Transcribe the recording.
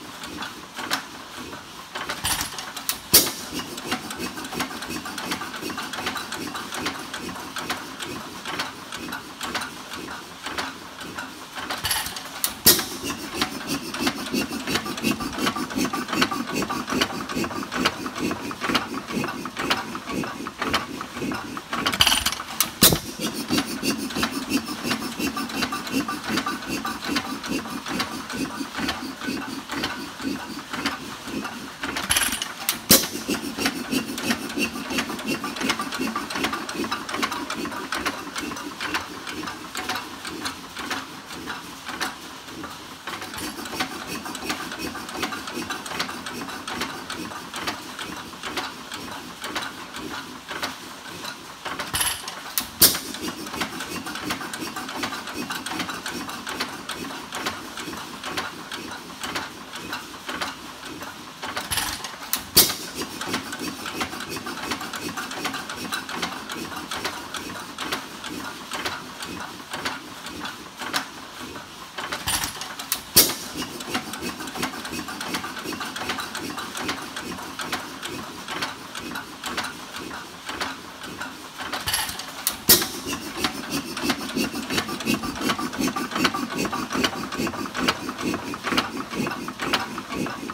(no speech)